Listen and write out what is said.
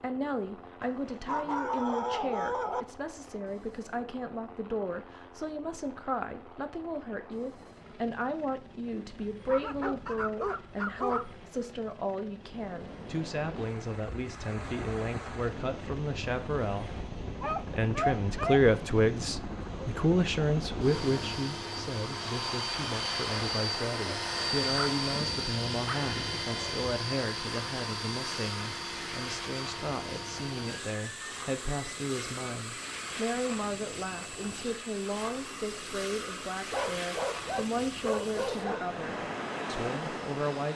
And Nelly, I'm going to tie you in your chair. It's necessary because I can't lock the door, so you mustn't cry. Nothing will hurt you. And I want you to be a brave little girl and help Sister all you can. 2 saplings of at least 10 feet in length were cut from the chaparral and trimmed clear of twigs. The cool assurance with which he said this was too much for Enderby's daughter. He had already masked the Panama hat, and still had hair to the head of the Mustang, and a strange thought at seeing it there had passed through his mind. Mary Margaret laughed and switched her long, thick braid of black hair from one shoulder to the other. Swim over a wide